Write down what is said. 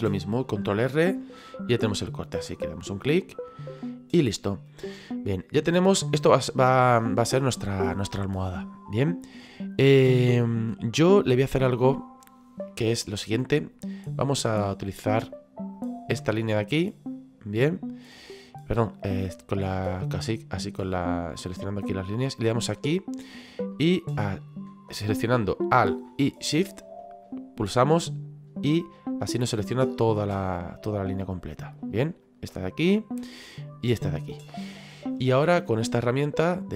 Lo mismo, control R, ya tenemos el corte, así que damos un clic y listo. Bien, ya tenemos, esto va a ser nuestra almohada. Bien, yo le voy a hacer algo que es lo siguiente. Vamos a utilizar esta línea de aquí, bien, perdón, así con seleccionando aquí las líneas, y le damos aquí y seleccionando Alt y Shift, pulsamos y así nos selecciona toda la línea completa. Bien, esta de aquí y esta de aquí. Y ahora con esta herramienta